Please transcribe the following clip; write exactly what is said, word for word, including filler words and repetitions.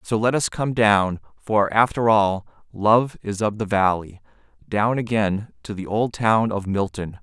So let us come down, for after all, love is of the valley, down again to the old town of Milton,